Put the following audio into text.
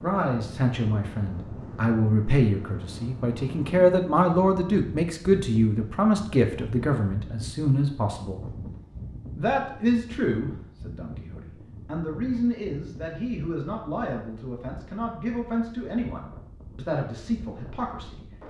Rise, Sancho, my friend. I will repay your courtesy by taking care that my lord the Duke makes good to you the promised gift of the government as soon as possible. That is true, said Don Quixote, and the reason is that he who is not liable to offense cannot give offense to anyone. It is that of deceitful hypocrisy,